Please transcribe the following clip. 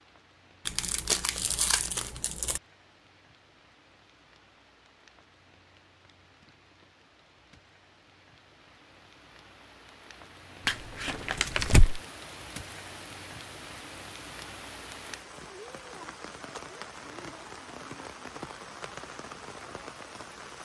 (no speech)